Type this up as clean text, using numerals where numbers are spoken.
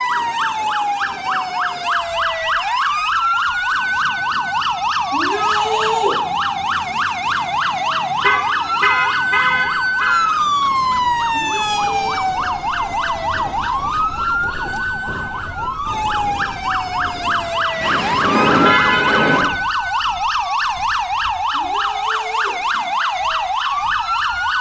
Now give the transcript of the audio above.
(no speech)